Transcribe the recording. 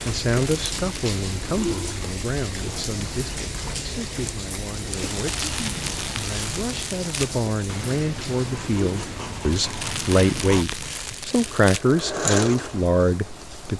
The sound of scuffling and tumbling on the ground at some distance assisted my wandering wits, and I rushed out of the barn and ran toward the field. It was lightweight, some crackers, and leaf lard, the